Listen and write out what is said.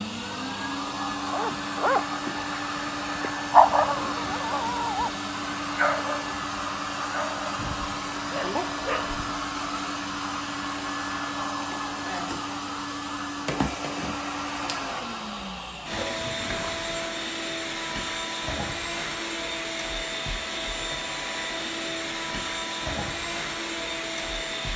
(no speech)